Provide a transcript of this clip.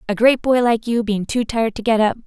A great boy like you being too tired to get up.